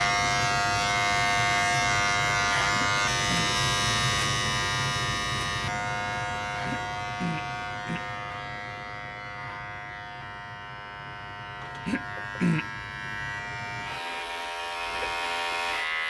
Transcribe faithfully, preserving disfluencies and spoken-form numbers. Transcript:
(no speech)